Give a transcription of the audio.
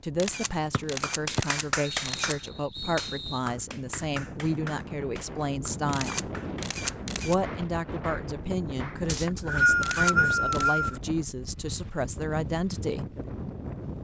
To this the pastor of the First Congregational Church of Oak Park replies, in the same "we do not care to explain" style: What, in Dr. Barton's opinion, could have influenced the framers of the "Life of Jesus" to suppress their identity?